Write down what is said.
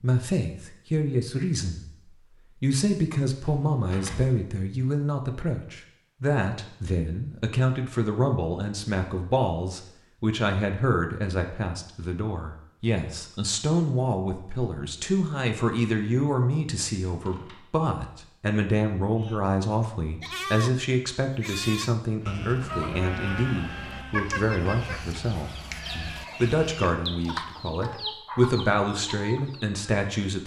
My faith, here is reason. You say because poor Mama is buried there you will not approach. That, then, accounted for the rumble and smack of balls, which I had heard as I passed the door. Yes, a stone wall with pillars, too high for either you or me to see over, but... And Madame rolled her eyes awfully, as if she expected to see something unearthly, and indeed, looked very like it herself. The Dutch garden, we used to call it, with a balustrade and statues at